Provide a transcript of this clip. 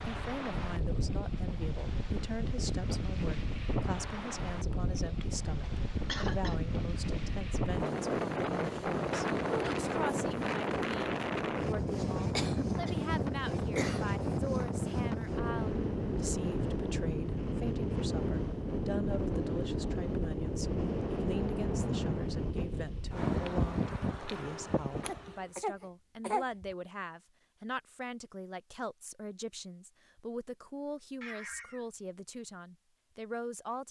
In a frame of mind that was not enviable, he turned his steps homeward, clasping his hands upon his empty stomach, and vowing the most intense vengeance upon the horrid forms. Who looks crossy behind me? roared the Amal. Let me have him out here by Thor's hammer, I'll... Deceived, betrayed, fainting for supper, done out of the delicious tripe and onions, he leaned against the shutters and gave vent to a prolonged, hideous howl. By the struggle and blood they would have, and not frantically like Celts or Egyptians, but with the cool, humorous cruelty of the Teuton. They rose all